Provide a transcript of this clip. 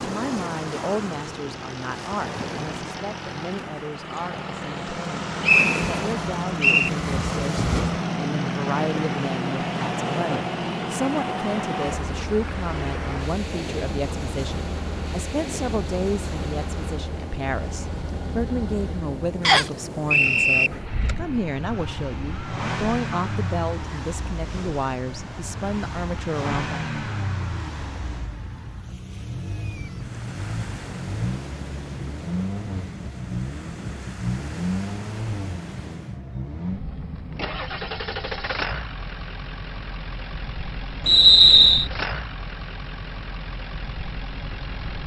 To my mind, the old masters are not art, and I suspect that many others are at the same point. But their value is in their scarcity and in the variety of men with lots of money. Somewhat akin to this is a shrewd comment on one feature of the exposition. I spent several days in the exposition in Paris. Bergman gave him a withering look of scorn and said, "Come here and I will show you." Throwing off the belt and disconnecting the wires, he spun the armature around him.